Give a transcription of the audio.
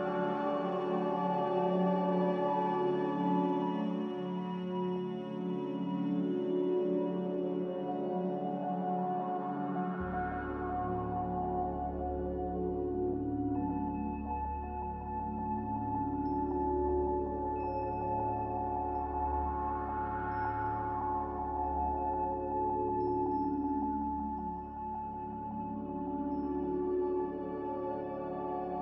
(no speech)